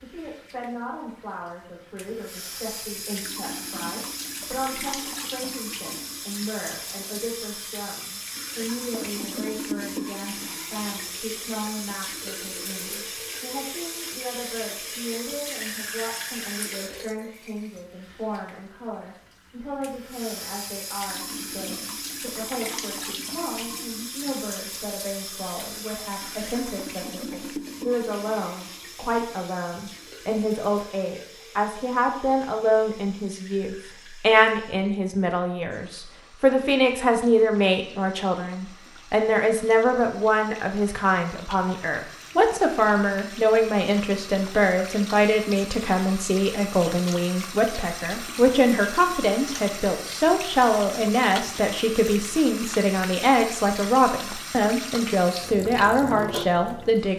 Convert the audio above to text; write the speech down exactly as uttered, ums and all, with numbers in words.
You can expend not on flowers or fruit or disgusting insects, right? But on precious frankincense and myrrh and odoriferous stones. Immediately the great bird began um, to smell the master of his wings. They had seen the other birds created and had watched them undergo strange changes in form and color, until they became as they are today. But the heights were too small, and no bird but a vain swallow would have attempted such a thing. He was alone, quite alone, in his old age, as he had been alone in his youth and in his middle years. For the phoenix has neither mate nor children, and there is never but one of his kind upon the earth. Once a farmer, knowing my interest in birds, invited me to come and see a golden-winged woodpecker, which in her confidence had built so shallow a nest that she could be seen sitting on the eggs like a robin. And drills through the outer hard shell, the dig